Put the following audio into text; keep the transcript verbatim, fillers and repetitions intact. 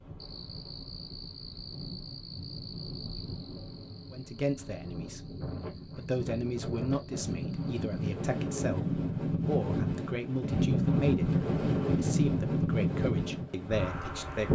went against their enemies, but those enemies were not dismayed either at the attack itself or at the great multitude that made it, but received them with great courage. They there pitched their